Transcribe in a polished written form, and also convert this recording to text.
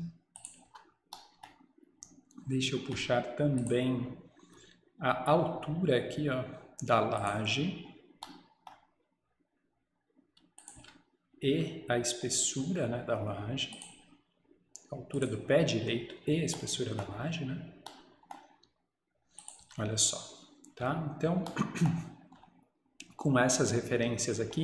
Deixa eu puxar também a altura aqui, ó, da laje e a espessura, né, da laje, a altura do pé direito e a espessura da laje, né? Olha só, tá? Então, com essas referências aqui,